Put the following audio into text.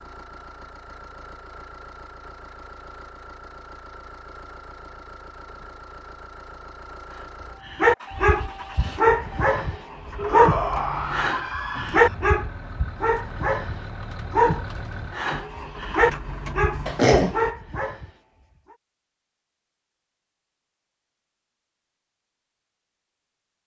(no speech)